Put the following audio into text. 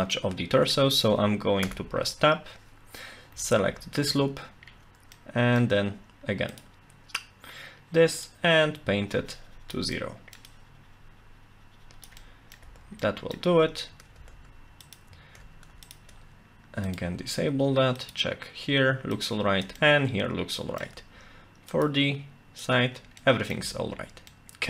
much of the torso, so I'm going to press tab, select this loop, and then again this, and paint it to 0. That will do it. Again, disable that, check here, looks alright, and here looks alright. For the side, everything's alright.